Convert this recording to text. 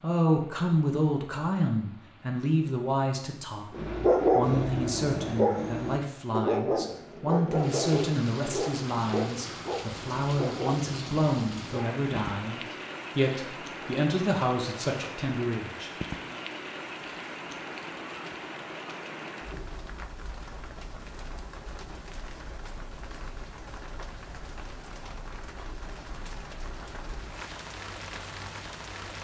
Oh, come with old Khayyam, and leave the wise to talk. One thing is certain, that life flies. One thing is certain, and the rest is lies. The flower that once is blown, forever die. Yet he enters the house at such a tender age.